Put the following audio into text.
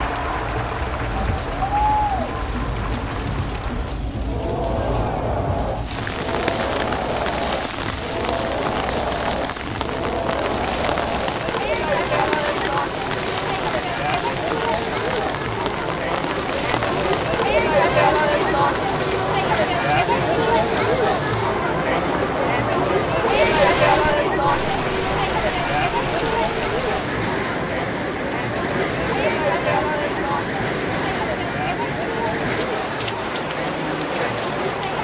(no speech)